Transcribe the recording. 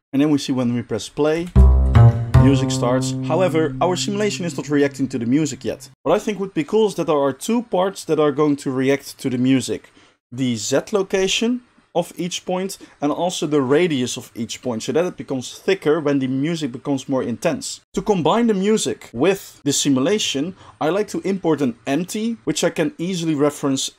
And then we see when we press play, music starts. However, our simulation is not reacting to the music yet. What I think would be cool is that there are two parts that are going to react to the music. The Z location of each point and also the radius of each point, so that it becomes thicker when the music becomes more intense. To combine the music with the simulation, I like to import an empty, which I can easily reference